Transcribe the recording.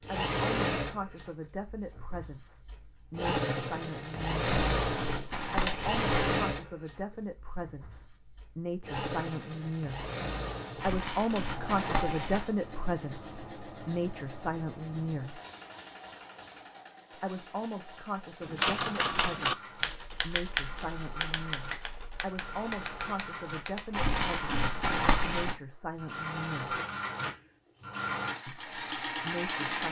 I was almost conscious of a definite presence near the silent near. I was almost conscious of a definite presence, nature silently near. I was almost conscious of a definite presence, nature silently near. I was almost conscious of a definite presence, nature silently near. I was almost conscious of a definite presence, nature silently near. Nature silently near.